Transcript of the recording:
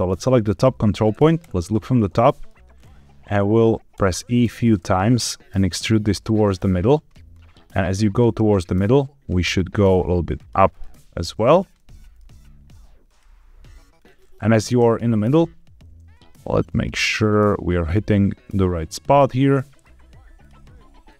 So let's select the top control point. Let's look from the top. And we'll press E a few times and extrude this towards the middle. And as you go towards the middle, we should go a little bit up as well. And as you are in the middle, let's make sure we are hitting the right spot here.